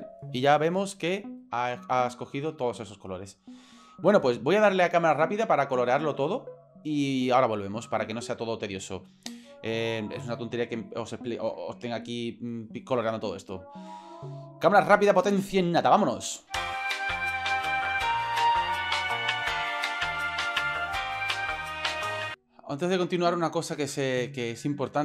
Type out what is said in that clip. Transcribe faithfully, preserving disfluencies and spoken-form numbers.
Y ya vemos que ha, ha escogido todos esos colores. Bueno, pues voy a darle a cámara rápida para colorearlo todo. Y ahora volvemos, para que no sea todo tedioso. eh, Es una tontería que os, os tenga aquí mm, coloreando todo esto. Cámara rápida, potencia en nada, vámonos. Antes de continuar, una cosa que, se, que es importante